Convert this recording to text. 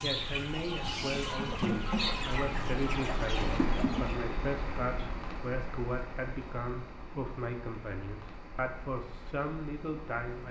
Yes, I may as well also. I was terribly tired, but my first thought was to what had become of my companions. But for some little time